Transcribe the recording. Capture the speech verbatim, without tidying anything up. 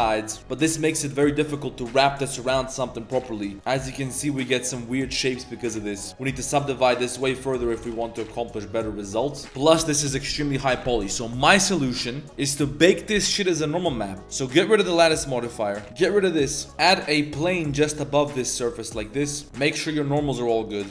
sides, but this makes it very difficult to wrap this around something properly. As you can see, we get some weird shapes because of this. We need to subdivide this way further if we want to accomplish better results. Plus, this is extremely high poly. So my solution is to bake this shit as a normal map. So get rid of the lattice modifier, get rid of this, add a plane just above this surface like this. Make sure your normals are all good.